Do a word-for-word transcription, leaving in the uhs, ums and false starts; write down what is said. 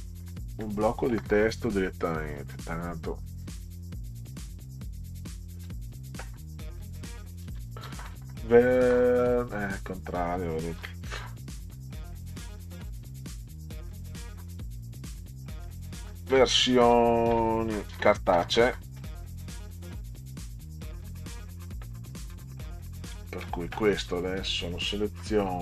un blocco di testo direttamente, tanto Ver... eh, contrario, vedete. Versioni cartacee, per cui questo adesso lo seleziono